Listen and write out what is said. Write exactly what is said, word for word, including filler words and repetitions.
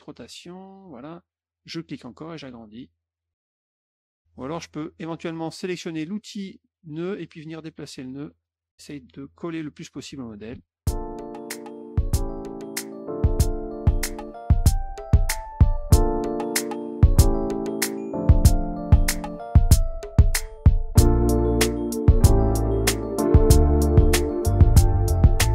rotation, voilà. Je clique encore et j'agrandis. Ou alors je peux éventuellement sélectionner l'outil nœud et puis venir déplacer le nœud. Essaye de coller le plus possible au modèle.